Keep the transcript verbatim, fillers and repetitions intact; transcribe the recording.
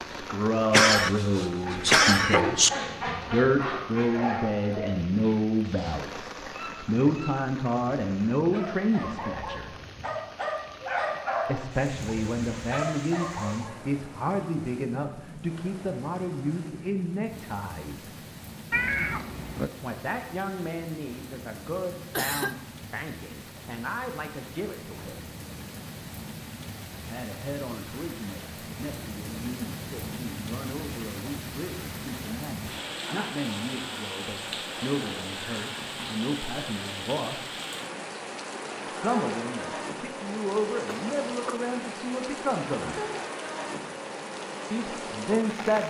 Grub road, chicken coop. Dirt road bed and no valley. No time card and no train dispatcher. Especially when the family income is hardly big enough to keep the modern youth in neckties. What that young man needs is a good, sound spanking, and I'd like to give it to him. Had a head-on collision next to the Union sixteen run over a weak bridge in Cincinnati. Not many years ago, but nobody was hurt, and no passengers lost. Some of them pick you over and never look around to see what becomes of them. Then sat